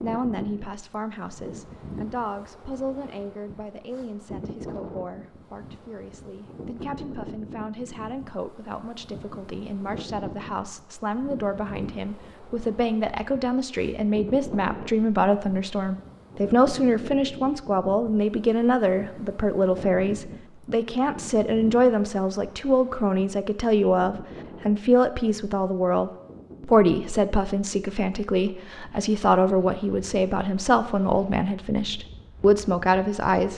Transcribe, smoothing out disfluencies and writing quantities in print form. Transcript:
Now and then he passed farmhouses, and dogs, puzzled and angered by the alien scent his coat bore, barked furiously. Then Captain Puffin found his hat and coat without much difficulty and marched out of the house, slamming the door behind him with a bang that echoed down the street and made Miss Mapp dream about a thunderstorm. They've no sooner finished one squabble than they begin another, the pert little fairies. They can't sit and enjoy themselves like two old cronies I could tell you of, and feel at peace with all the world. 40, said Puffin sycophantically, as he thought over what he would say about himself when the old man had finished. Wood smoke out of his eyes.